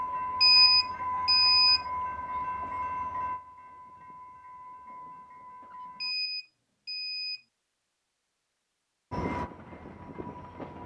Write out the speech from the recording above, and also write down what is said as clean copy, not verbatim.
(no speech)